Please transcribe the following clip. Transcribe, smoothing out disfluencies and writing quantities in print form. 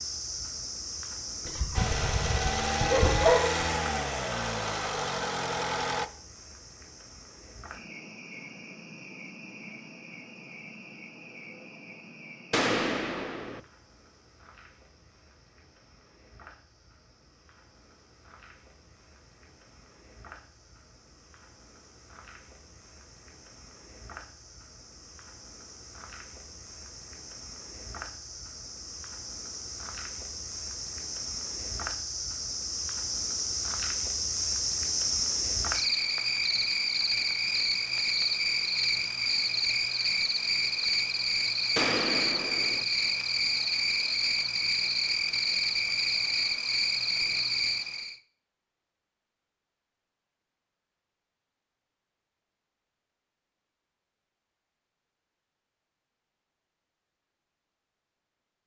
(no speech)